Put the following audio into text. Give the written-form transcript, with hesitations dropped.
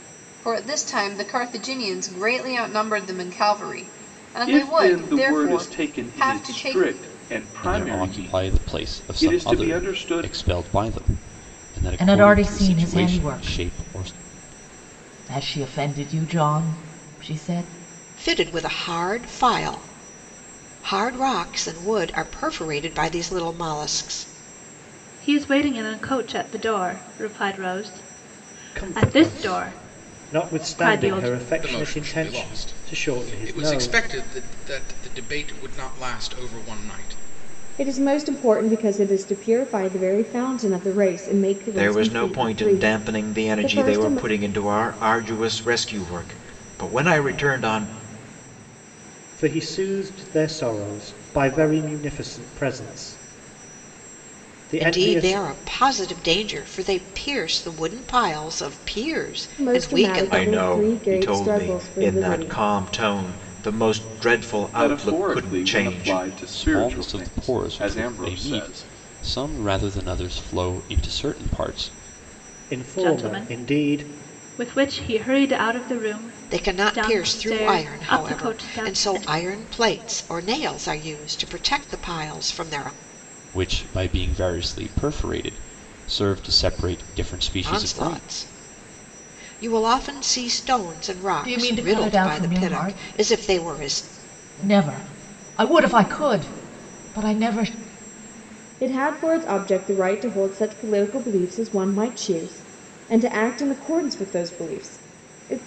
For at this time the Carthaginians greatly outnumbered them in cavalry, and they would, therefore, have to take and occupy the place of some other expelled by them, and had already seen his handiwork. Has she offended you, John? She said. Fitted with a hard file. Hard rocks and wood are perforated by these little mollusks. He is waiting in a coach at the door, replied Rose. At this door. Notwithstanding her affectionate intention to shorten his nose. It was expected that the debate would not last over one night. It is most important because it is to purify the very fountain of the race and make it. There was no point in dampening the energy they were putting into our arduous rescue work. But when I returned on... For he soothed their sorrows by very munificent presents. Indeed, they are a positive danger, for they pierce the wooden piles of piers and weaken them. I know, he told me, in that calm tone, the most dreadful outlook couldn't change. Smallness of the pores as Ambrose says. Some rather than others flow into certain parts. Informal, indeed. With which he hurried out of the room. They cannot pierce through iron, however, and so iron plates or nails are used to protect the piles from their which, by being variously perforated, serve to separate different species of grains. You will often see stones and rocks riddled by the pittock, as if they were his... Never. I would if I could, but I never... It had for its object the right to hold such political beliefs as one might choose, and to act in accordance with those beliefs.